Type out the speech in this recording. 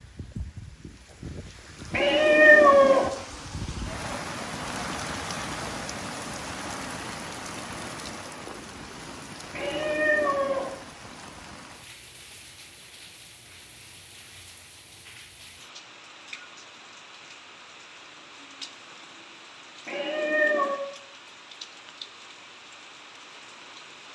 (no speech)